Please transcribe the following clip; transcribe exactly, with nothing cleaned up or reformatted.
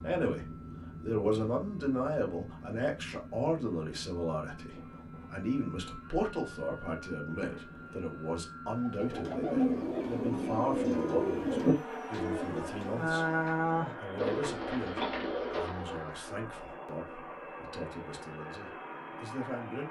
Anyway, there was an undeniable and extraordinary similarity, and even Mister Portlethorpe had to admit that it was undoubtedly them. It had been far from the Lodbrokes, even for the three months. Uh... And when I disappeared, I was almost thankful, or retorted Mister Lindsay, as if I'm going